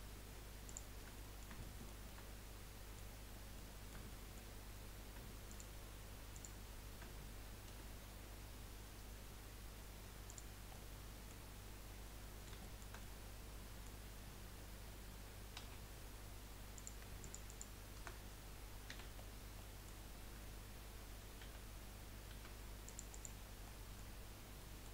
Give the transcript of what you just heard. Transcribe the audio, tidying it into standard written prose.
(no speech)